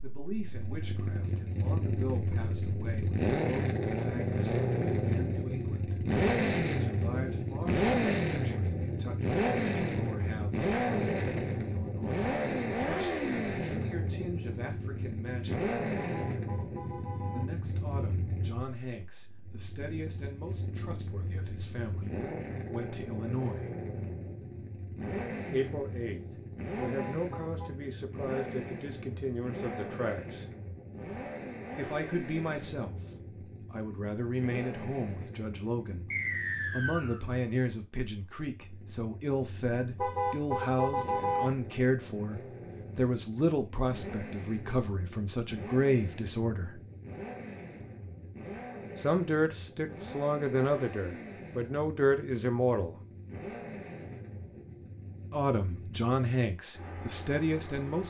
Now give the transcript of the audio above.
The belief in witchcraft had long ago passed away with the smoke of the faggots from old Anne New England, but it survived far into the century in Kentucky and the lower halves of Indiana and Illinois, touched with a peculiar tinge of African magic. The next autumn, John Hanks, the steadiest and most trustworthy of his family, went to Illinois. April 8th. We have no cause to be surprised at the discontinuance of the tracks. If I could be myself, I would rather remain at home with Judge Logan, among the pioneers of Pigeon Creek, so ill-fed, ill-housed, and uncared for. There was little prospect of recovery from such a grave disorder. Some dirt sticks longer than other dirt, but no dirt is immortal. Autumn, John Hanks, the steadiest and most